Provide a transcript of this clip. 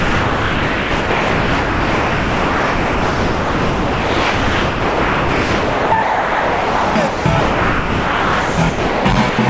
(no speech)